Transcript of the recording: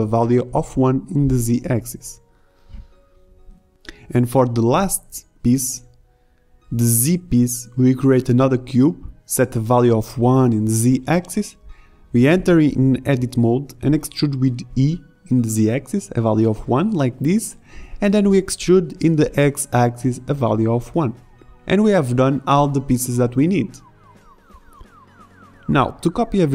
a value of 1 in the z-axis. And for the last piece, the z piece, we create another cube, set a value of 1 in the z-axis, we enter in edit mode and extrude with E in the z-axis, a value of 1 like this, and then we extrude in the x-axis a value of 1. And we have done all the pieces that we need. Now, to copy a